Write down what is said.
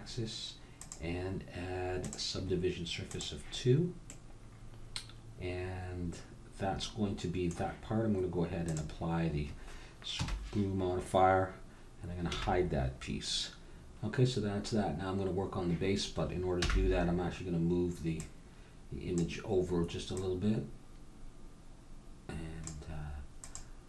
axis and add a subdivision surface of 2. And that's going to be that part. I'm going to go ahead and apply the screw modifier, and I'm going to hide that piece. Okay, so that's that. Now I'm going to work on the base, but in order to do that, I'm actually going to move the image over just a little bit. And